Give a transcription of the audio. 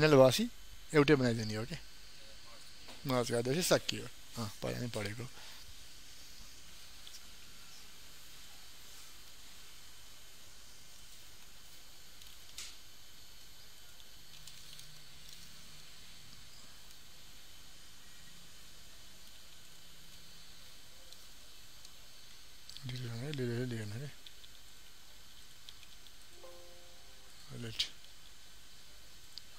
नेलवासी एउटै बनाइदिने हो के मर्ज गर्दैछ सकियो पढे नै पढेको